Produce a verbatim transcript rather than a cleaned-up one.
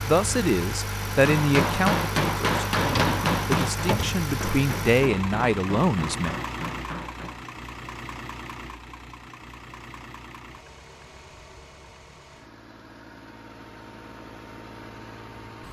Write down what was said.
Thus it is that in the account of the first day, the distinction between day and night alone is made.